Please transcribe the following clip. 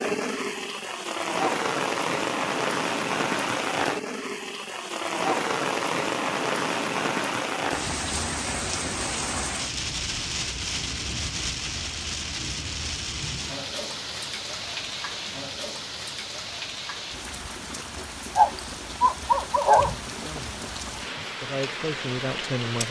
Very closely without turning my